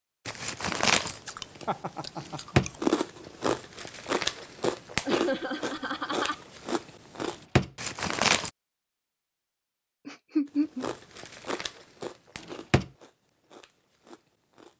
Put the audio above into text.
(no speech)